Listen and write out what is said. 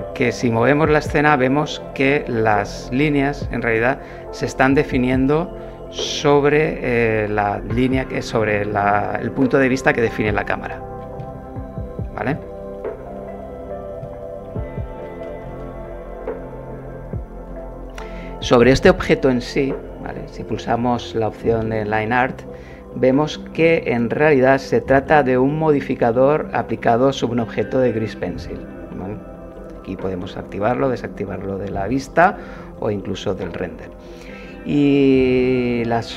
que si movemos la escena vemos que las líneas en realidad se están definiendo sobre el punto de vista que define la cámara, ¿vale? Sobre este objeto en sí, ¿vale? Si pulsamos la opción de Line Art, vemos que en realidad se trata de un modificador aplicado sobre un objeto de Grease Pencil, ¿vale? Aquí podemos activarlo, desactivarlo de la vista o incluso del render. Y las